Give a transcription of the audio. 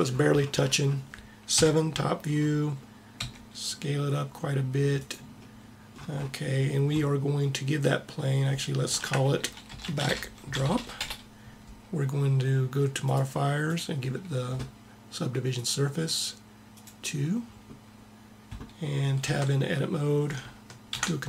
It's barely touching. 7 top view. Scale it up quite a bit. Okay, and we are going to give that plane, actually let's call it backdrop. We're going to go to modifiers and give it the subdivision surface 2. And tab into edit mode. Do